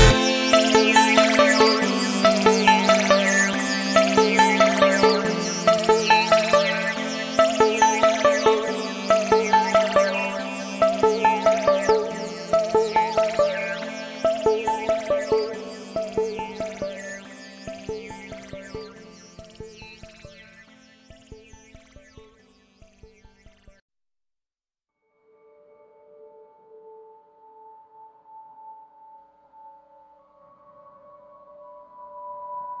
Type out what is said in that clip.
(no speech)